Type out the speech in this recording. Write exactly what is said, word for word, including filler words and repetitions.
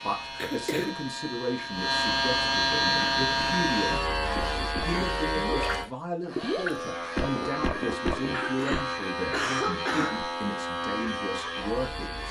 But there's certain consideration that suggested that even in the most violent quarter, Undoubtedness was influential there, in its dangerous workings.